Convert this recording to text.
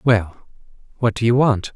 Well, what do you want?